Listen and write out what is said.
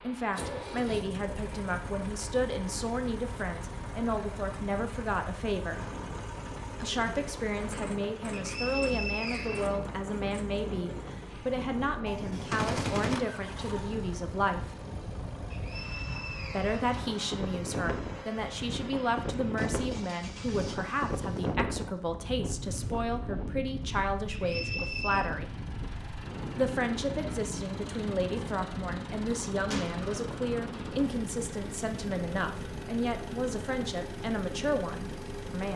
In fact, my lady had picked him up when he stood in sore need of friends, and Oglethorpe never forgot a favor. A sharp experience had made him as thoroughly a man of the world as a man may be, but it had not made him callous or indifferent to the beauties of life. Better that he should amuse her, than that she should be left to the mercy of men who would perhaps have the execrable taste to spoil her pretty, childish ways with flattery. The friendship existing between Lady Throckmorton and this young man was a clear, inconsistent sentiment enough, and yet was a friendship, and a mature one, for man.